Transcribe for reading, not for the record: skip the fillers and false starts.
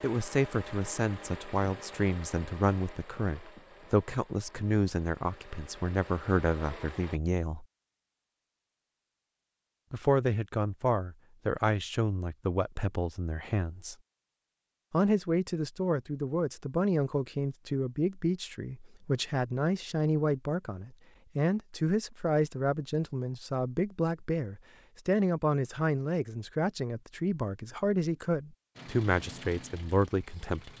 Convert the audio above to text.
It was safer to ascend such wild streams than to run with the current, though countless canoes and their occupants were never heard of after leaving Yale. Before they had gone far, their eyes shone like the wet pebbles in their hands. On his way to the store through the woods, the bunny uncle came to a big beech tree, which had nice shiny white bark on it, and to his surprise the rabbit gentleman saw a big black bear standing up on his hind legs and scratching at the tree bark as hard as he could. Two magistrates in lordly contempt